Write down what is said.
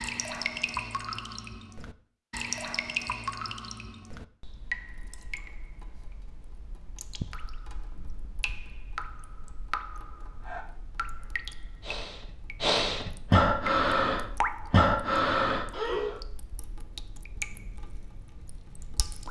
(no speech)